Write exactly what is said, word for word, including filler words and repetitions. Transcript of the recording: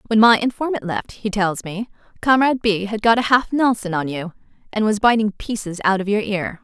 When my informant left, he tells me, Comrade B had got a half Nelson on you and was biting pieces out of your ear.